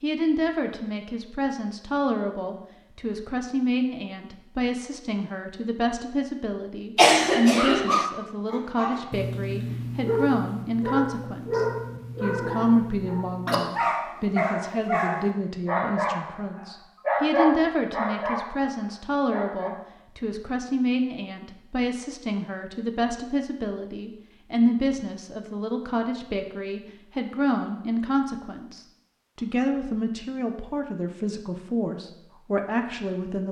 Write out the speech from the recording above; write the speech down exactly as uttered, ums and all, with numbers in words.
He had endeavored to make his presence tolerable to his crusty maiden aunt by assisting her to the best of his ability, and the business of the little cottage bakery had grown in consequence. "He is calm," repeated Margaret, beating his head with the dignity of an Eastern prince. He had endeavored to make his presence tolerable to his crusty maiden aunt by assisting her to the best of his ability, and the business of the little cottage bakery had grown in consequence. Together with the material part of their physical force, were actually within the